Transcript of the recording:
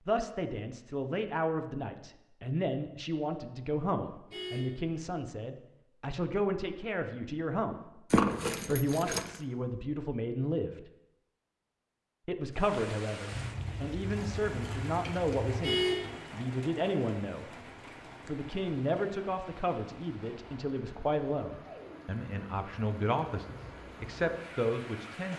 Thus they danced till a late hour of the night, and then she wanted to go home, and the king's son said, "I shall go and take care of you to your home," for he wanted to see where the beautiful maiden lived. It was covered, however, and even the servants did not know what was in it, neither did anyone know, for the king never took off the cover to eat of it until he was quite alone. And optional good offices, except those which tend